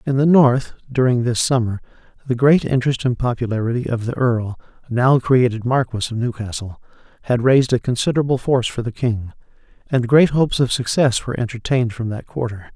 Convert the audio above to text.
In the North, during this summer, the great interest and popularity of the Earl, now created Marquess of Newcastle, had raised a considerable force for the king, and great hopes of success were entertained from that quarter.